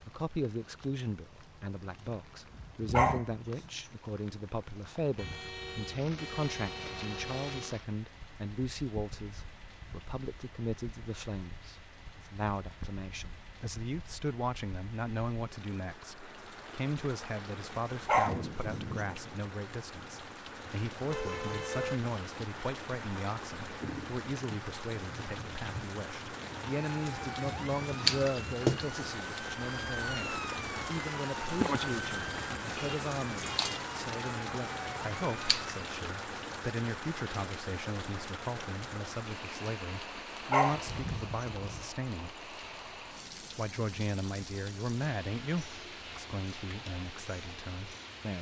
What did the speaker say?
a copy of the Exclusion Bill and a black box, resembling that which, according to the popular fable, contained the contract between Charles II and Lucy Walters, were publicly committed to the flames, with loud acclamation. As the youth stood watching them, not knowing what to do next, it came into his head that his father's cow was put out to grass at no great distance, and he forthwith made such a noise that he quite frightened the oxen, who were easily persuaded to take the path he wished. The enemies did not long observe those courtesies which men of their rank, even when opposed to each other at the head of armies, seldom neglect. "I hope," said she, "that in your future conversation with Mr. Calton on the subject of slavery, you will not speak of the Bible as sustaining it." "Why, Georgiana, my dear, you're mad, ain't you?" exclaimed he in an excited tone.